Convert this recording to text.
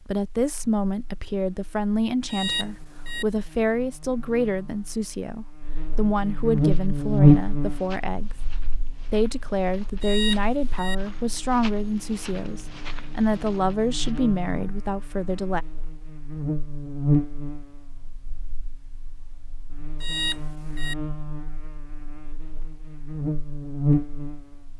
But at this moment appeared the friendly enchanter, with a fairy still greater than Soussio, the one who had given Florina the 4 eggs. They declared that their united power was stronger than Soussio's, and that the lovers should be married without further delay.